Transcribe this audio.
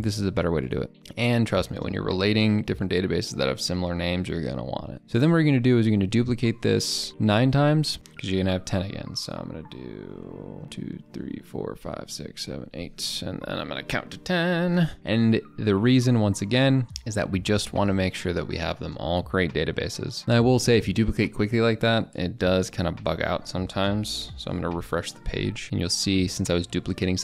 This is a better way to do it. And trust me, when you're relating different databases that have similar names, you're gonna want it. So then what you're gonna do is you're gonna duplicate this 9 times because you're gonna have 10 again. So I'm gonna do 2, 3, 4, 5, 6, 7, 8, and then I'm gonna count to 10. And the reason, once again, is that we just wanna make sure that we have them all create databases. Now I will say, if you duplicate quickly like that, it does kind of bug out sometimes. So I'm gonna refresh the page and you'll see, since I was duplicating